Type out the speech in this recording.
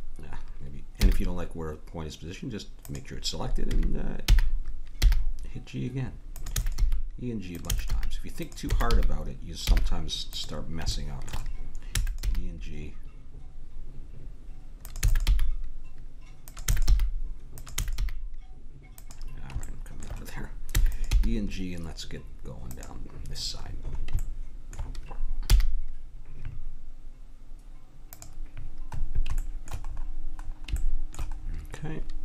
Maybe. And if you don't like where a point is positioned, just make sure it's selected and hit G again. E and G a bunch of times. If you think too hard about it, you sometimes start messing up. E and G. All right, I'm coming out of there. E and G, and let's get going down this side. Okay.